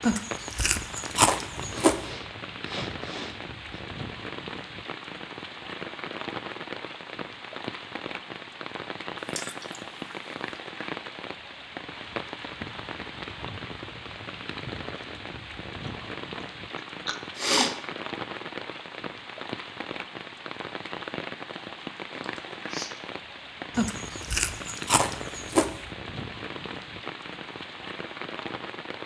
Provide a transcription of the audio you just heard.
(no speech)